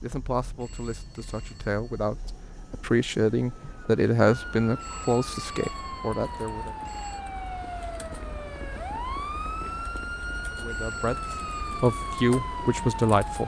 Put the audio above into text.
It's impossible to listen to such a tale without appreciating that it has been a close escape, or that there would have with a breadth of view which was delightful.